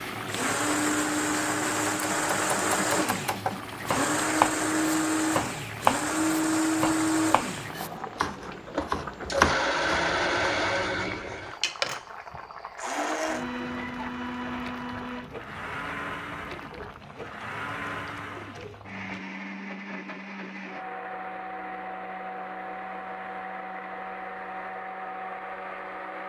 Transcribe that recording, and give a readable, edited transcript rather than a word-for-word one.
(no speech)